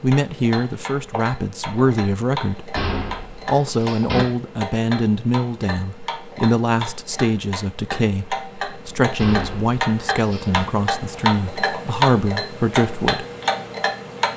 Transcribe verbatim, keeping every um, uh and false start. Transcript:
We met here the first rapids worthy of record. Also an old, abandoned mill dam, in the last stages of decay, stretching its whitened skeleton across the stream, a harbor for driftwood.